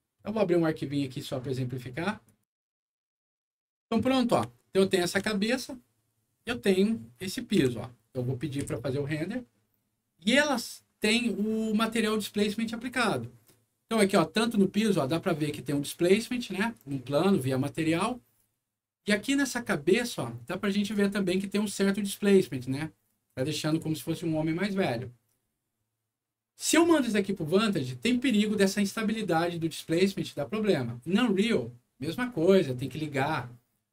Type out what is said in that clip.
Eu vou abrir um arquivinho aqui só para exemplificar. Então pronto, ó. Eu tenho essa cabeça, eu tenho esse piso, ó. Eu vou pedir para fazer o render. E elas têm o material displacement aplicado. Então aqui, ó, tanto no piso, ó, dá para ver que tem um displacement, né? Um plano via material. E aqui nessa cabeça, ó, dá para a gente ver também que tem um certo displacement, né? Tá deixando como se fosse um homem mais velho. Se eu mando isso aqui para o Vantage, tem perigo dessa instabilidade do displacement dar problema. No Unreal, mesma coisa, tem que ligar